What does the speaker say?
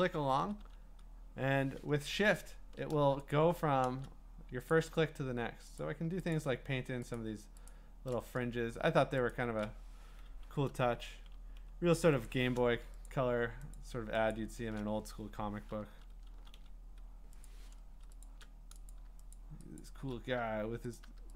click along, and with shift it will go from your first click to the next. So I can do things like paint in some of these little fringes. I thought they were kind of a cool touch. Real sort of Game Boy color sort of ad you'd see in an old school comic book. This cool guy with his